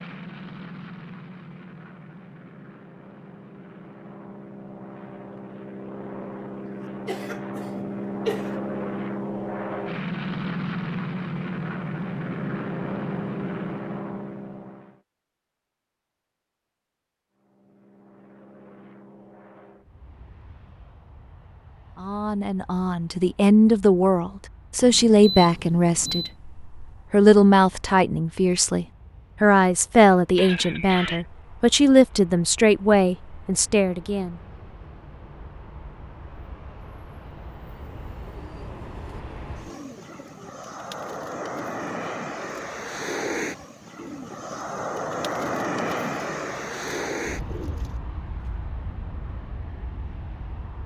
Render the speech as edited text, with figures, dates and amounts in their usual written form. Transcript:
On and on to the end of the world. So she lay back and rested, her little mouth tightening fiercely. Her eyes fell at the ancient banter, but she lifted them straightway and stared again.